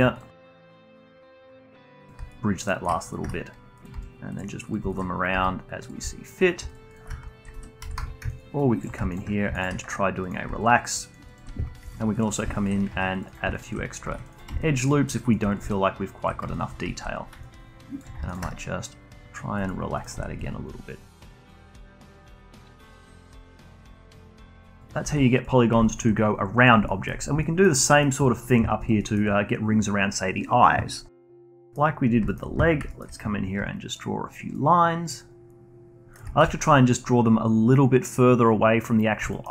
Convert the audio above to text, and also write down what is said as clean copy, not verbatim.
bridge that last little bit, and then just wiggle them around as we see fit. Or we could come in here and try doing a relax, and we can also come in and add a few extra edge loops if we don't feel like we've quite got enough detail. And I might just try and relax that again a little bit. That's how you get polygons to go around objects, and we can do the same sort of thing up here to get rings around, say, the eyes. Like we did with the leg, let's come in here and just draw a few lines. I like to try and just draw them a little bit further away from the actual